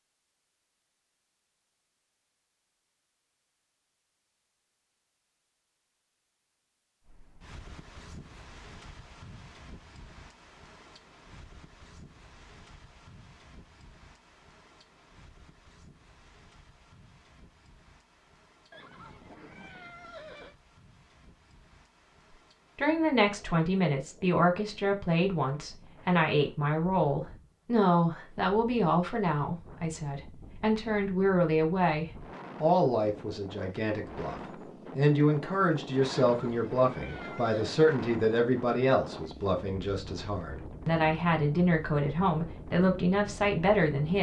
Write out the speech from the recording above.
During the next 20 minutes, the orchestra played once, and I ate my roll. "No, that will be all for now," I said, and turned wearily away. All life was a gigantic bluff, and you encouraged yourself in your bluffing by the certainty that everybody else was bluffing just as hard. That I had a dinner coat at home that looked enough sight better than his.